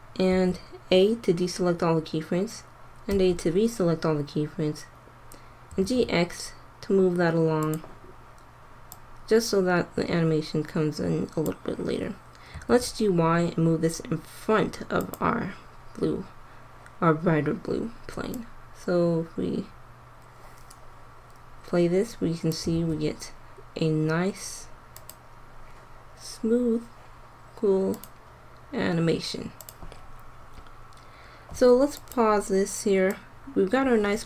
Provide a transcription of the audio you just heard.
and A to deselect all the keyframes, and A to reselect all the keyframes, and GX to move that along, just so that the animation comes in a little bit later. Let's do Y and move this in front of our blue, our brighter blue plane. So if we play this, we can see we get a nice, smooth, cool animation. So let's pause this here. We've got our nice